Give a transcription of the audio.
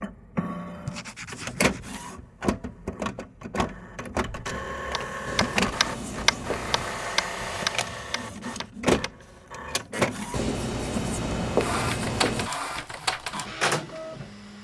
(no speech)